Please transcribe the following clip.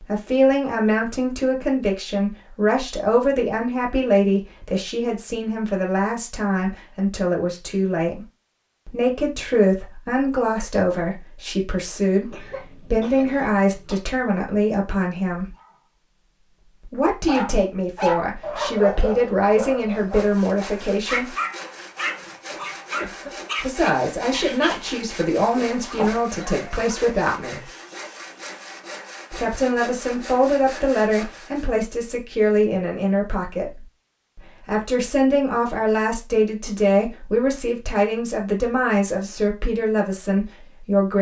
A feeling amounting to a conviction rushed over the unhappy lady that she had seen him for the last time until it was too late. Naked truth unglossed over, she pursued, bending her eyes determinately upon him. "What do you take me for?" she repeated, rising in her bitter mortification. "Besides, I should not choose for the old man's funeral to take place without me." Captain Levison folded up the letter and placed it securely in an inner pocket. After sending off our last dated today, we received tidings of the demise of Sir Peter Levison, your